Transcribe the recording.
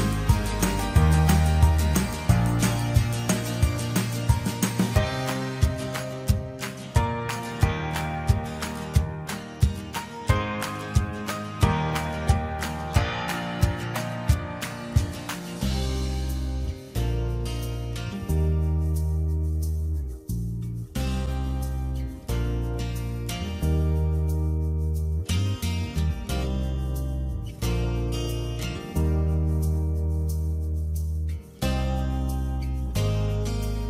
(no speech)